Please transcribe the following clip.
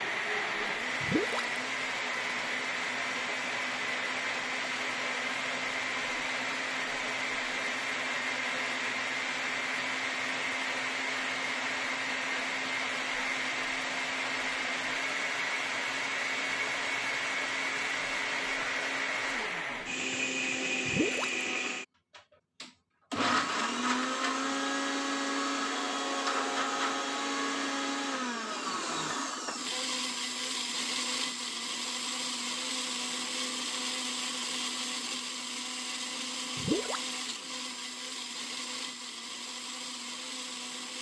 (no speech)